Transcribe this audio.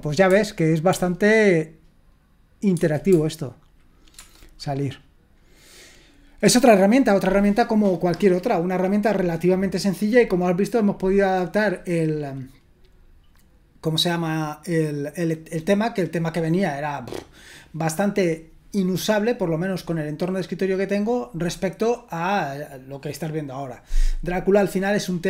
Pues ya ves que es bastante interactivo esto. Salir. Es otra herramienta como cualquier otra, una herramienta relativamente sencilla y como has visto hemos podido adaptar el... ¿Cómo se llama? El tema, que el tema que venía era bastante inusable, por lo menos con el entorno de escritorio que tengo, respecto a lo que estás viendo ahora. Drácula al final es un tema